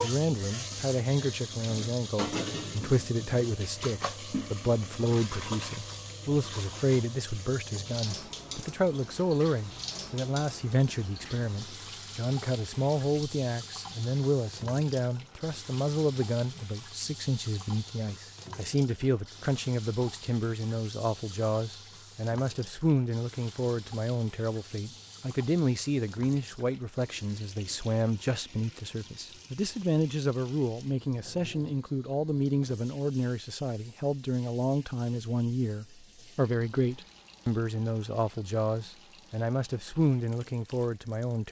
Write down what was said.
Randlin tied a handkerchief around his ankle and twisted it tight with a stick. The blood flowed profusely. Willis was afraid that this would burst his gun, but the trout looked so alluring that at last he ventured the experiment. John cut a small hole with the axe, and then Willis, lying down, thrust the muzzle of the gun about 6 inches beneath the ice. I seemed to feel the crunching of the boat's timbers in those awful jaws, and I must have swooned in looking forward to my own terrible fate. I could dimly see the greenish-white reflections as they swam just beneath the surface. The disadvantages of a rule making a session include all the meetings of an ordinary society held during a long time as 1 year are very great. Timbers in those awful jaws, and I must have swooned in looking forward to my own